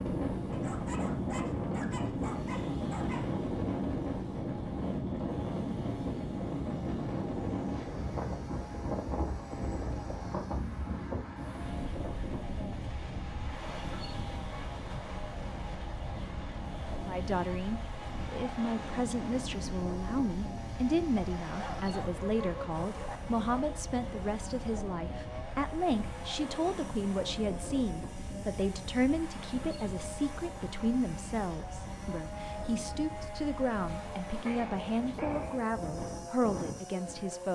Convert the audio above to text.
Daughterine, if my present mistress will allow me. And in Medina, as it was later called, Muhammad spent the rest of his life. At length, she told the queen what she had seen, but they determined to keep it as a secret between themselves. He stooped to the ground and, picking up a handful of gravel, hurled it against his foe.